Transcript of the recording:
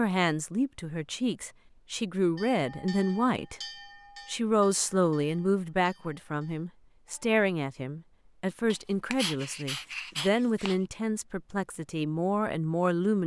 Her hands leaped to her cheeks. She grew red and then white. She rose slowly and moved backward from him, staring at him, at first incredulously, then with an intense perplexity more and more luminous.